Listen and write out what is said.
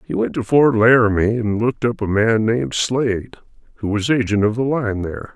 He went to Fort Laramie and looked up a man named Slade, who was agent of the line there.